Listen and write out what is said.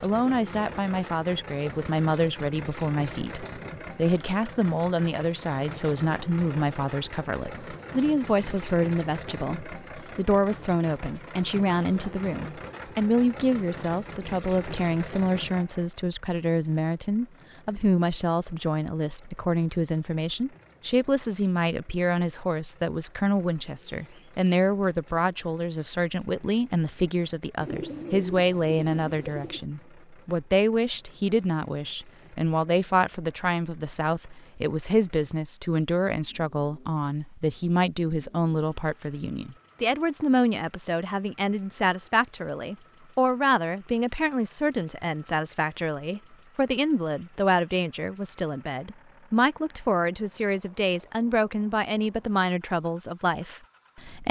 Alone, I sat by my father's grave with my mother's ready before my feet. They had cast the mold on the other side so as not to move my father's coverlet. Lydia's voice was heard in the vestibule. The door was thrown open, and she ran into the room. "And will you give yourself the trouble of carrying similar assurances to his creditors in Meryton, of whom I shall subjoin a list according to his information?" Shapeless as he might appear on his horse, that was Colonel Winchester, and there were the broad shoulders of Sergeant Whitley and the figures of the others. His way lay in another direction. What they wished, he did not wish, and while they fought for the triumph of the South, it was his business to endure and struggle on that he might do his own little part for the Union. The Edwards pneumonia episode having ended satisfactorily, or rather, being apparently certain to end satisfactorily, for the invalid, though out of danger, was still in bed, Mike looked forward to a series of days unbroken by any but the minor troubles of life.